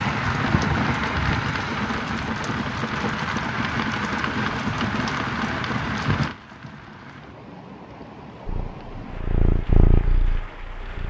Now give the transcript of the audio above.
(no speech)